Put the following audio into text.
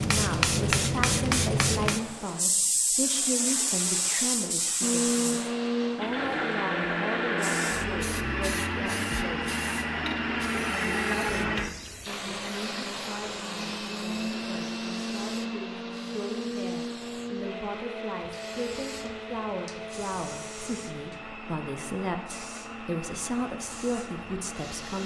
Now is fastened by sliding thongs, which will loosen with tremors all night long. All the rest was butterflies flitting from flower to flower. Suddenly, while they slept, there was a sound of stealthy footsteps coming